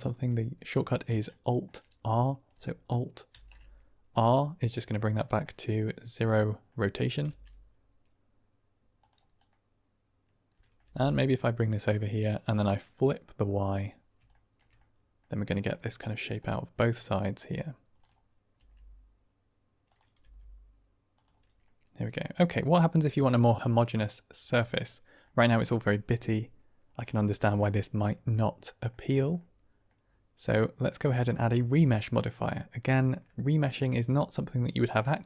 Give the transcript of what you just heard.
something, the shortcut is Alt-R. So Alt-R is just going to bring that back to 0 rotation. And maybe if I bring this over here and then I flip the Y, then we're going to get this kind of shape out of both sides here. There we go. Okay, what happens if you want a more homogeneous surface? Right now it's all very bitty. I can understand why this might not appeal. So let's go ahead and add a remesh modifier. Again, remeshing is not something that you would have access